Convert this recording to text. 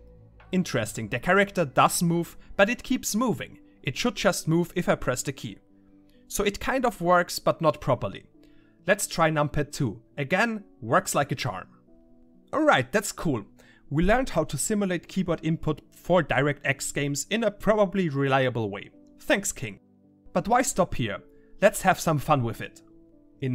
Interesting, the character does move, but it keeps moving. It should just move if I press the key. So it kind of works, but not properly. Let's try numpad 2. Again, works like a charm. Alright, that's cool. We learned how to simulate keyboard input for DirectX games in a probably reliable way. Thanks, King. But why stop here? Let's have some fun with it.